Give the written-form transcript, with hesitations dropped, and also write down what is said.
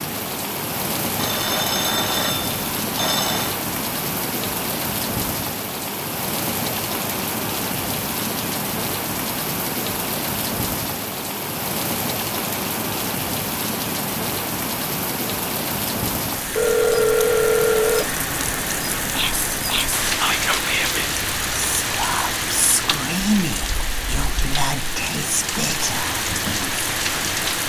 (no speech)